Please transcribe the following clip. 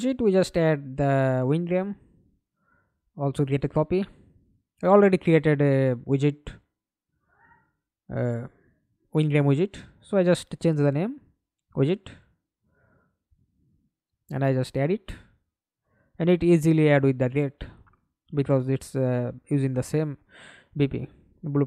We just add the WinRAM, also create a copy. I already created a widget, WinRAM widget, so I just change the name widget and I just add it, and it easily add with the gate because it's using the same BP blueprint.